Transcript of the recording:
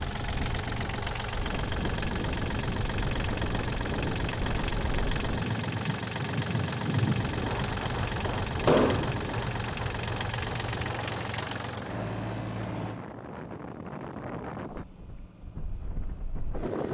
(no speech)